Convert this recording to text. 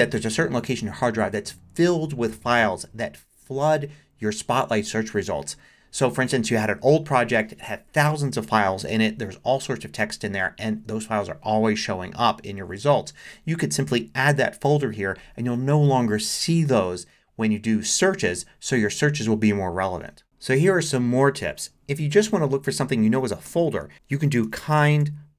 that there's a certain location in your hard drive that's filled with files that flood your Spotlight search results. So for instance, you had an old project, it had thousands of files in it, there's all sorts of text in there, and those files are always showing up in your results. You could simply add that folder here and you'll no longer see those when you do searches, so your searches will be more relevant. So here are some more tips. If you just want to look for something you know is a folder, you can do